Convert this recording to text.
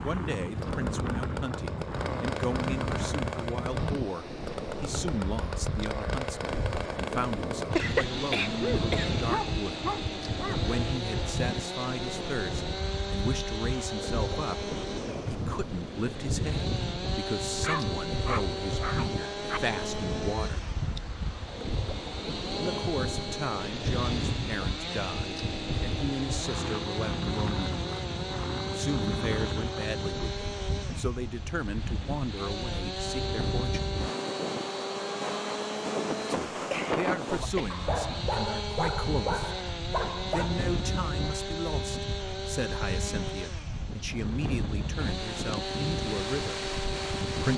One day the prince went out hunting, and going in pursuit of a wild boar, he soon lost the other huntsmen and found himself quite alone in the middle of the dark wood. When he had satisfied his thirst and wished to raise himself up, he couldn't lift his head because someone held his beard fast in the water. In the course of time, Johnny's parents died, and he and his sister were left alone. Soon affairs went badly with them, so they determined to wander away to seek their fortune. They are pursuing us and are quite close. Then no time must be lost, said Hyacinthia, and she immediately turned herself into a river.